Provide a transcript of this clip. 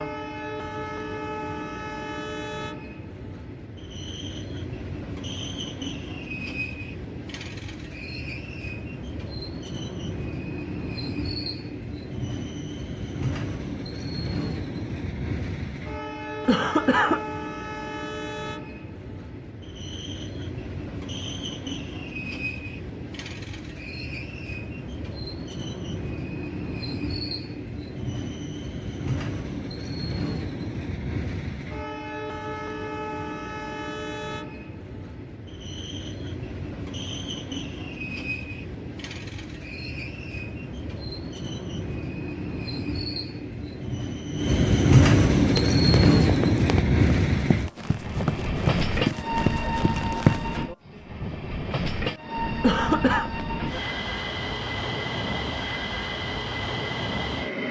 (no speech)